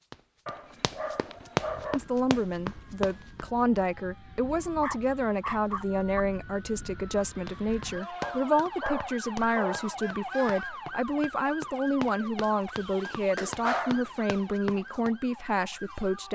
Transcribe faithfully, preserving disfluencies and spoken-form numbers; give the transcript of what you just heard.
It's the lumberman, the Klondiker. It wasn't altogether on account of the unerring artistic adjustment of nature, but of all the picture's admirers who stood before it, I believe I was the only one who longed for Boadicea to stalk from her frame bringing me corned beef hash with poached